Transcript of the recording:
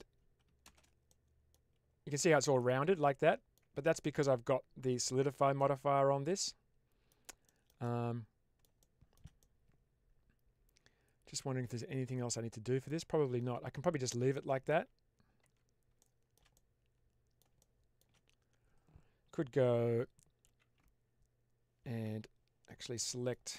You can see how it's all rounded like that, but that's because I've got the solidify modifier on this. Just wondering if there's anything else I need to do for this. Probably not. I can probably just leave it like that. Could go and actually select